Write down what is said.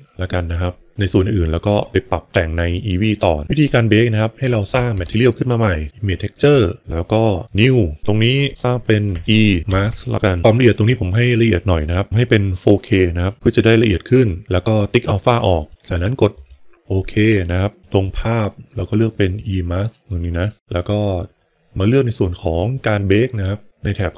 แล้วกันนะครับในส่วนอื่นแล้วก็ไปปรับแต่งใน EV ต่อวิธีการเบคนะครับให้เราสร้าง Material ขึ้นมาใหม่ Image Texture แล้วก็ New ตรงนี้สร้างเป็น E Mask แล้วกันความละเอียดตรงนี้ผมให้ละเอียดหน่อยนะครับให้เป็น 4K นะครับเพื่อจะได้ละเอียดขึ้นแล้วก็ติ๊ก Alpha ออกจากนั้นกดโอเคนะครับตรงภาพเราก็เลือกเป็น E Mask ตรงนี้นะแล้วก็มาเลือกในส่วนของการเบคนะครับในแถบ